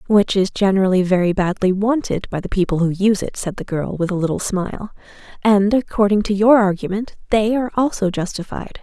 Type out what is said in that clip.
which is generally very badly wanted by the people who use it, said the girl with a little smile. And, according to your argument, they are also justified.